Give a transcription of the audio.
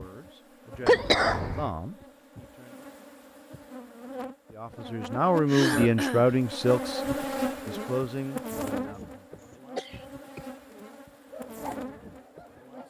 Thumb. The officers now remove the enshrouding silks, disclosing